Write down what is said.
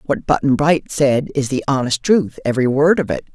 What Button-Bright said is the honest truth, every word of it.